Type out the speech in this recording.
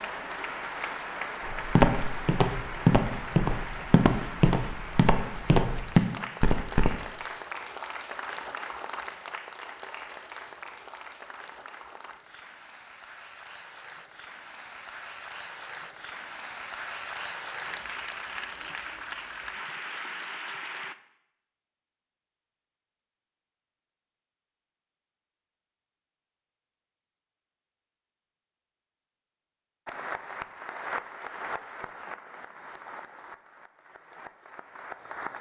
(no speech)